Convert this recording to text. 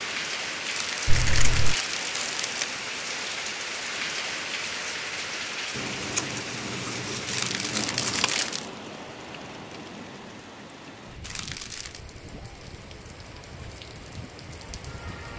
(no speech)